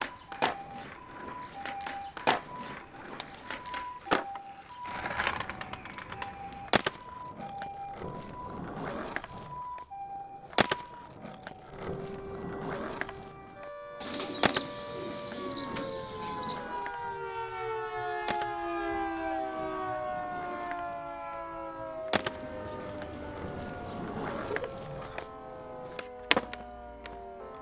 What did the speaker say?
(no speech)